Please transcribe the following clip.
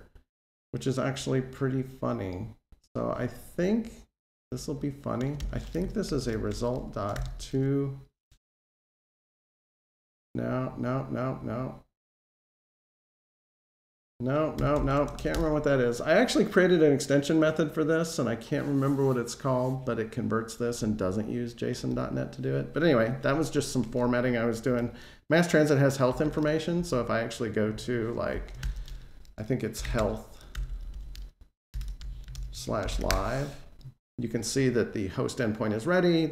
which is actually pretty funny. So I think this will be funny. I think this is a result.to. No. Can't remember what that is. I actually created an extension method for this, and I can't remember what it's called, but it converts this and doesn't use JSON.NET to do it. But anyway, that was just some formatting I was doing. Mass transit has health information, so if I actually go to, like, I think it's health/live, you can see that the host endpoint is ready.